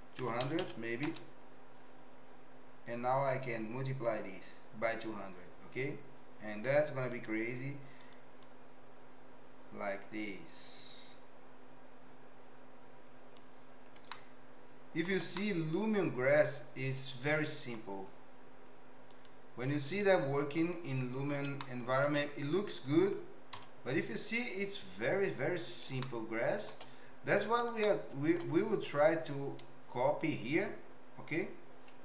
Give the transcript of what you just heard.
200 maybe, and now I can multiply this by 200. Okay, and that's gonna be crazy like this. If you see, Lumion-Grass is very simple. When you see them working in Lumion environment, it looks good, but if you see, it's very simple grass. That's what we will try to copy here. Okay,